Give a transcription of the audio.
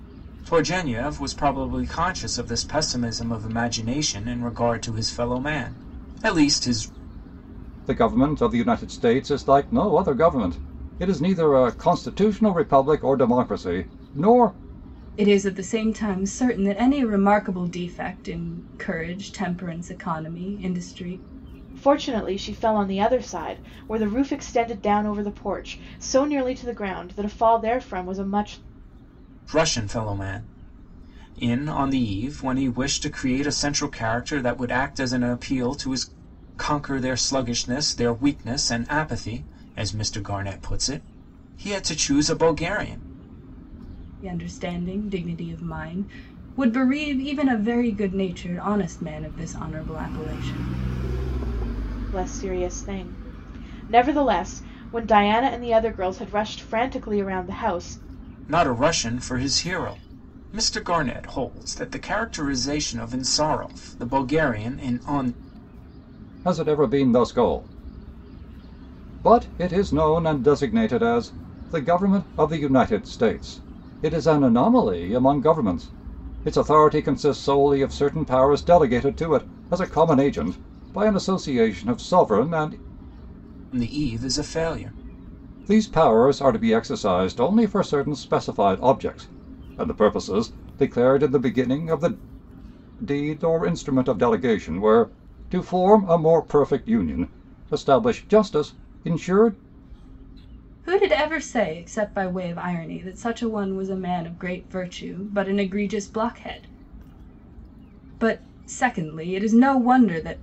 Turgenev was probably conscious of this pessimism of imagination in regard to his fellow man. At least his... The government of the United States is like no other government. It is neither a constitutional republic or democracy, nor... It is at the same time certain that any remarkable defect in courage, temperance, economy, industry... Fortunately, she fell on the other side, where the roof extended down over the porch, so nearly to the ground that a fall therefrom was a much... Russian fellow man. On the eve, when he wished to create a central character that would act as an appeal to his conquer their sluggishness, their weakness, and apathy, as Mr. Garnett puts it, he had to choose a Bulgarian. The understanding, dignity of mind, would bereave even a very good-natured, honest man of this honorable appellation. Less serious thing. Nevertheless, when Diana and the other girls had rushed frantically around the house... Not a Russian for his hero. Mr. Garnett holds that the characterization of Insarov, the Bulgarian, Has it ever been thus called? But it is known and designated as the government of the United States. It is an anomaly among governments. Its authority consists solely of certain powers delegated to it as a common agent by an association of sovereign and... The eve is a failure. These powers are to be exercised only for certain specified objects, and the purposes declared in the beginning of the deed or instrument of delegation were to form a more perfect union, establish justice, ensure... Who did ever say, except by way of irony, that such a one was a man of great virtue, but an egregious blockhead? But, secondly, it is no wonder that